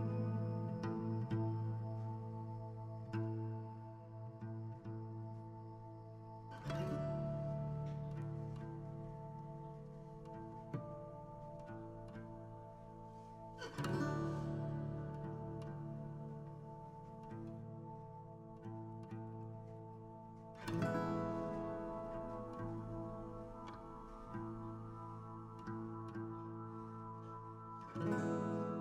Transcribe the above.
(no speech)